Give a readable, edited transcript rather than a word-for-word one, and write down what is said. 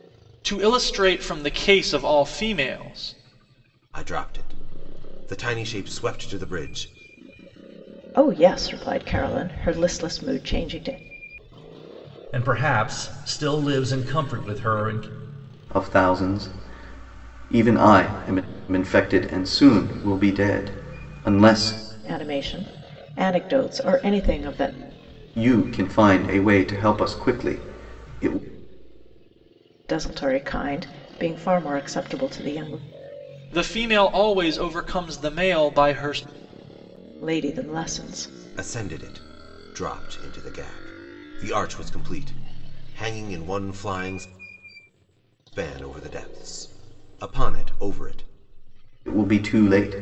To illustrate from the case of all females. I dropped it. The tiny shape swept to the bridge. "Oh, yes," replied Caroline, her listless mood changing to... "And perhaps still lives in comfort with her and... of thousands. Even I am infected and soon will be dead, unless... animation, anecdotes, or anything of that... you can find a way to help us quickly. It... desultory kind, being far more acceptable to the young... The female always overcomes the male by her... lady than lessons. Ascended it, dropped into the gap. The arch was complete, hanging in one flying span over the depths. Upon it, over it. It will be too late.